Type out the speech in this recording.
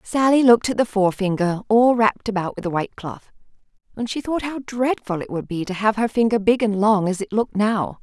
Sally looked at the forefinger all wrapped about with the white cloth, and she thought how dreadful it would be to have her finger big and long as it looked now.